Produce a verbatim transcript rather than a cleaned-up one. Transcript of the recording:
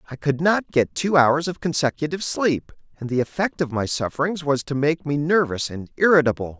I could not get two hours of consecutive sleep, and the effect of my sufferings was to make me nervous and irritable.